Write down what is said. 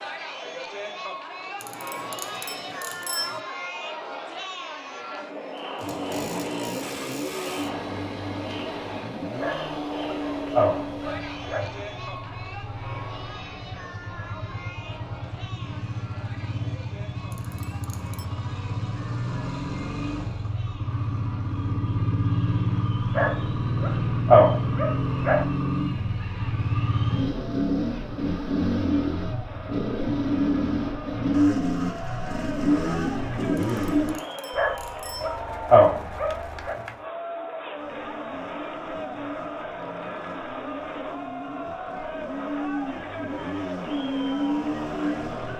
(no speech)